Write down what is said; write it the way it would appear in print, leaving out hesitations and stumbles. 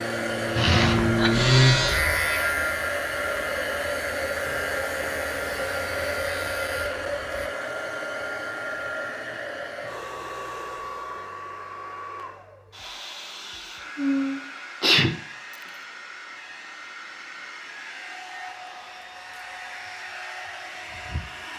(no speech)